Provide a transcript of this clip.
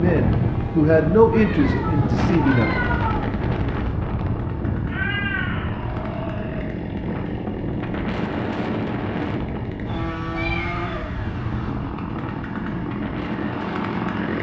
men who had no interest in deceiving others.